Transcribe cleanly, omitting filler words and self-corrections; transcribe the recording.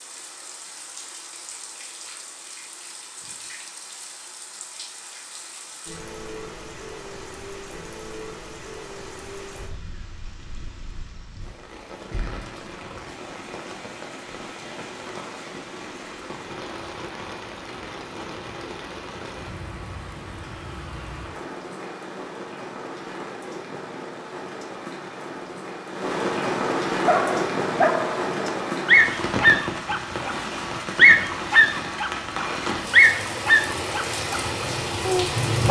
(no speech)